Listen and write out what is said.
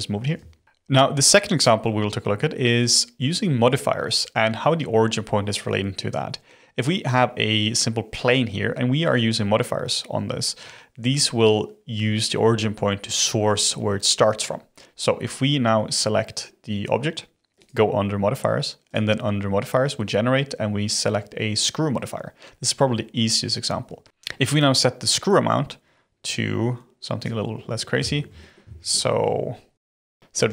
Let's move here. Now, the second example we will take a look at is using modifiers and how the origin point is related to that. If we have a simple plane here and we are using modifiers on this, these will use the origin point to source where it starts from. So if we now select the object, go under modifiers, and then under modifiers we generate and we select a screw modifier. This is probably the easiest example. If we now set the screw amount to something a little less crazy, so